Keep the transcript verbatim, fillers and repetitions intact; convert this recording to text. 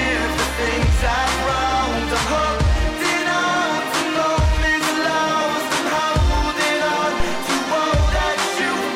(no speech)